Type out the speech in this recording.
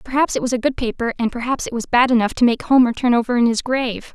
Perhaps it was a good paper, and perhaps it was bad enough to make Homer turn over in his grave.